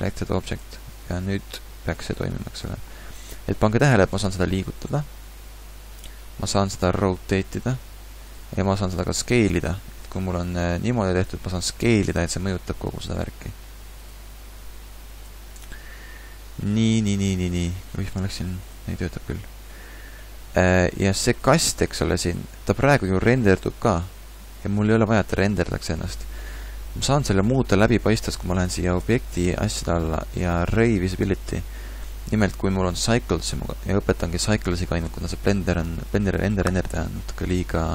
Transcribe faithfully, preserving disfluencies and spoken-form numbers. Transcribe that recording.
selected object ja nüüd peaks see toimima, eks ole. Et pange tähele, et ma saan seda liigutada, ma saan seda rotate ida ja ma saan seda ka scale ida. Kui mul on niimoodi tehtud, ma saan scale ida, et see mõjutab kogu seda värki. Nii, nii, nii, nii, nii. Või ma läksin, ei töötab küll. Ja see kast, eks ole siin, ta praegu ju renderdub ka ja mul ei ole vaja, et ta renderdaks ennast. Ma saan selle muuta läbipaistvaks, kui ma lähen siia objekti asjade alla ja Ray Visibility. Nimelt, kui mul on cycles ja õpetangi cyclesiga ainult, kuna see Blender on, Blender enda renderdaja on natuke liiga